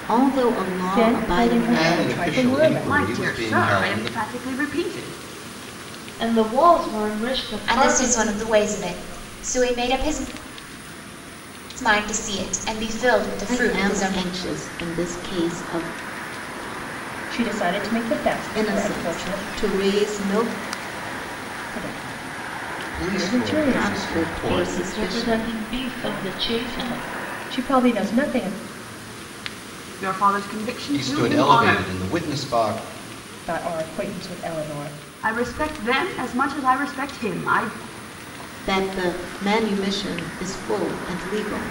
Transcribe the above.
Although a law-abiding man tried to limit my dear sir, I am practically repeated. And the walls were enriched with And this is one of the ways of it. So he made up his mind to see it and be filled with the fruit of his own. Anxious in this case of. She decided to make the best innocent to raise no. Forces representing beef of the chief. She probably knows nothing of. Your father's conviction. He stood elevated in the witness box. About our acquaintance with Eleanor. I respect them as much as I respect him. That the manumission is full and legal.